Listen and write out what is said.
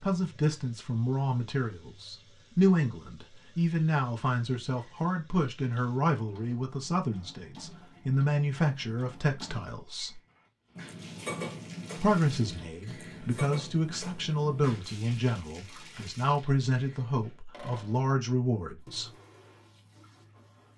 because of distance from raw materials. New England even now finds herself hard pushed in her rivalry with the southern states in the manufacture of textiles. Progress is made because to exceptional ability in general is now presented the hope of large rewards.